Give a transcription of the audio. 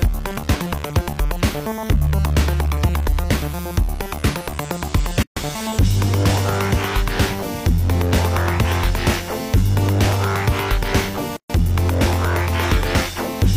(no speech)